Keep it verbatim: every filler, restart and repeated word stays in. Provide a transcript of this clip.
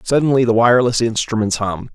Suddenly the wireless instruments hum.